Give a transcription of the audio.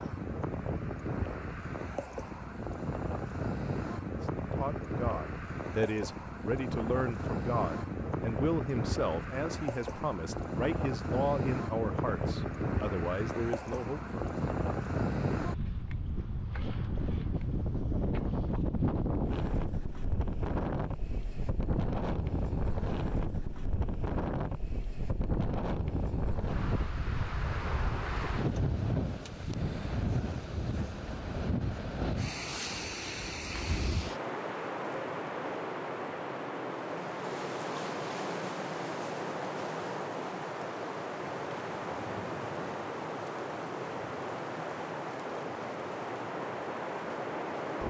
Taught of God, that is, ready to learn from God, and will himself, as he has promised, write his law in our hearts. Otherwise there is no hope for us.